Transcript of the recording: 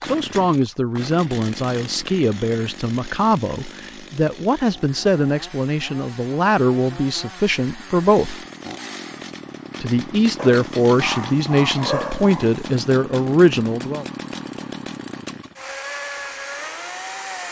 So strong is the resemblance Ioskia bears to Makabo that what has been said in explanation of the latter will be sufficient for both. To the east, therefore, should these nations have pointed as their original dwelling.